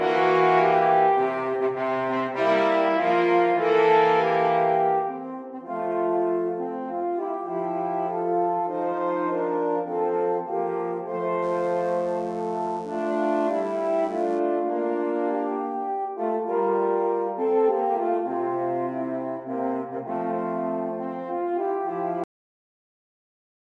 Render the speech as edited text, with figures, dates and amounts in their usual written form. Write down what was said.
(no speech)